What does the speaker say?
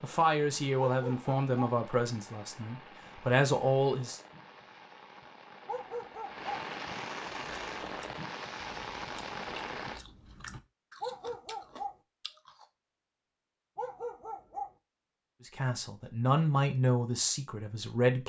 The fires here will have informed them of our presence last night, but as all is... his castle, that none might know the secret of his red